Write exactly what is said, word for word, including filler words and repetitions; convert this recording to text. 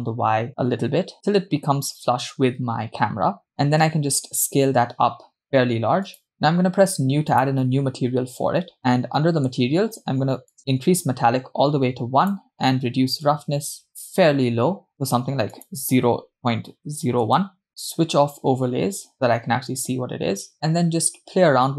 the Y a little bit till it becomes flush with my camera. And then I can just scale that up fairly large. Now I'm going to press new to add in a new material for it. And under the materials, I'm going to increase metallic all the way to one and reduce roughness fairly low to something like zero point zero one. Switch off overlays so that I can actually see what it is. And then just play around